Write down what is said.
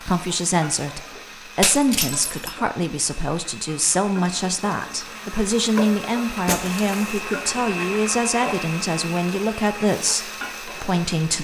Confucius answered. A sentence could hardly be supposed to do so much as that. The position in the empire of him who could tell you is as evident as when you look at this, pointing to